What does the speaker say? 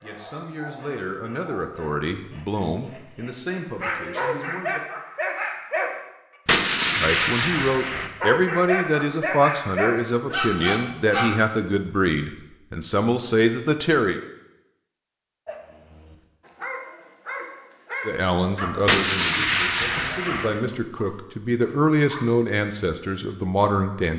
Yet some years later, another authority, Blohm, in the same publication, when he wrote, "Everybody that is a fox hunter is of opinion that he hath a good breed, and some will say that the terrier." The Allens and others in the district are considered by Mr. Cook to be the earliest known ancestors of the modern Dandinaw.